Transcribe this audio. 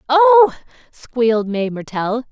"Oh!" squealed May Mertelle.